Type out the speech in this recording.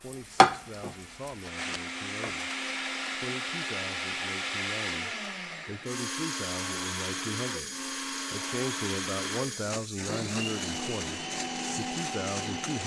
26,000 sawmills in 1880, 22,000 in 1890, and 33,000 in 1900. It changed from about 1,920 to 2,200.